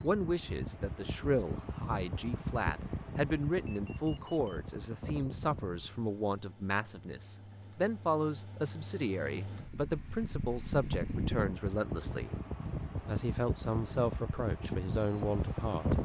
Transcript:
One wishes that the shrill, high G-flat had been written in full chords as the theme suffers from a want of massiveness. Then follows a subsidiary, but the principal subject returns relentlessly. As he felt some self-reproach for his own want of heart,